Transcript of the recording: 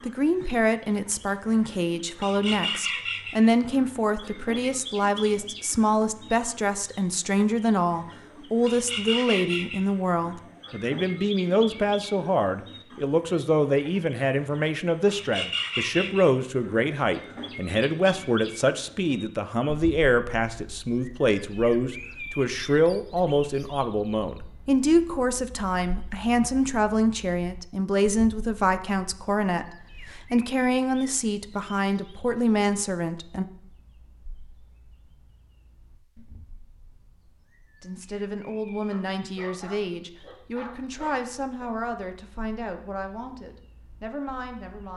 The green parrot in its sparkling cage followed next, and then came forth the prettiest, liveliest, smallest, best-dressed, and stranger than all, oldest little lady in the world. They've been beaming those paths so hard, it looks as though they even had information of this strength. The ship rose to a great height and headed westward at such speed that the hum of the air past its smooth plates rose to a shrill, almost inaudible moan. In due course of time, a handsome traveling chariot, emblazoned with a viscount's coronet, and carrying on the seat behind a portly manservant, and instead of an old woman 90 years of age, you would contrive somehow or other to find out what I wanted. Never mind.